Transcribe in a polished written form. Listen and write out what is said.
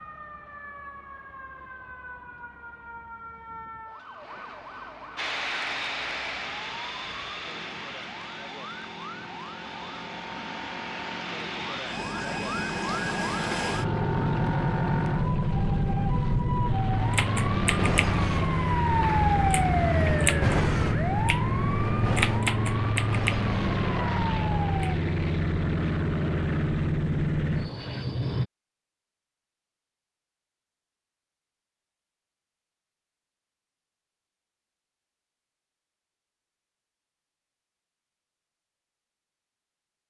(no speech)